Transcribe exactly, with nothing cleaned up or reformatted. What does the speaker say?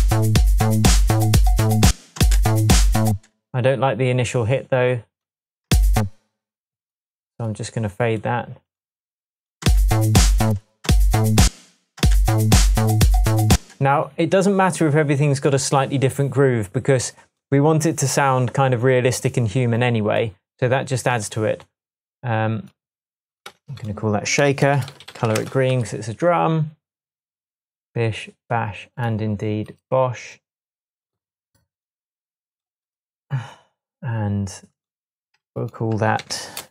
I don't like the initial hit though, so I'm just going to fade that. Now, it doesn't matter if everything's got a slightly different groove because we want it to sound kind of realistic and human anyway, so that just adds to it. Um, I'm going to call that shaker, colour it green because it's a drum. Bish, bash, and indeed bosh. And we'll call that